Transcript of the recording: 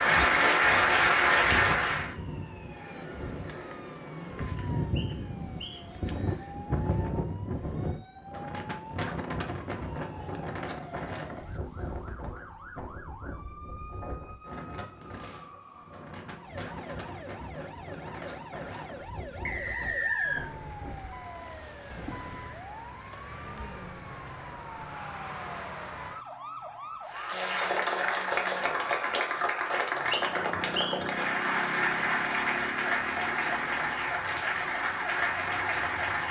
(no speech)